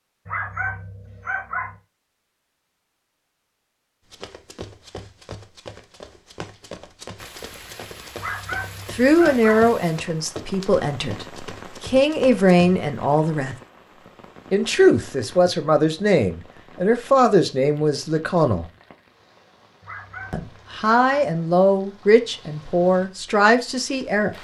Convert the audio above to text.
Through a narrow entrance the people entered, King Yvain and all the rest. In truth, this was her mother's name, and her father's name was Lyconel. High and low, rich and poor, strives to see Eric.